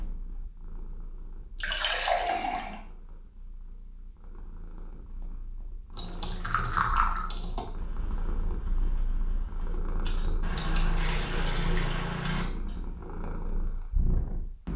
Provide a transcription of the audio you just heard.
(no speech)